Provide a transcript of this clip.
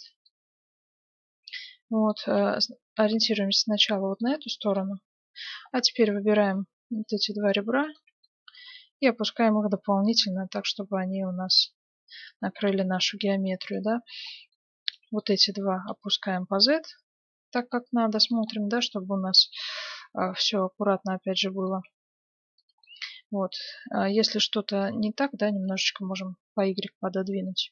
Вот, ориентируемся сначала вот на эту сторону. А теперь выбираем вот эти два ребра и опускаем их дополнительно, так, чтобы они у нас накрыли нашу геометрию. Да? Вот эти два опускаем по Z, так как надо, смотрим, да, чтобы у нас все аккуратно опять же было. Вот. Если что-то не так, да, немножечко можем по Y пододвинуть.